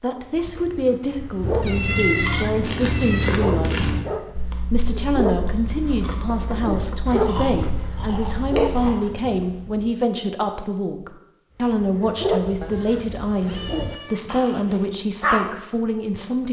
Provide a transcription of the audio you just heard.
That this would be a difficult thing to do, Doris was soon to realise. Mr. Challoner continued to pass the house twice a day, and the time finally came when he ventured up the walk. Challoner watched her with dilated eyes, the spell under which he spoke falling in some